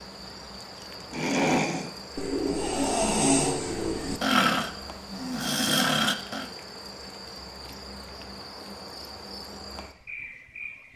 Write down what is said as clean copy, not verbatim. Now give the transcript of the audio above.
(no speech)